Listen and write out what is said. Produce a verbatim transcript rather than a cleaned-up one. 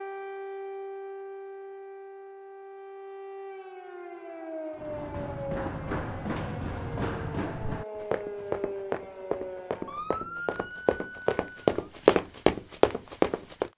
(no speech)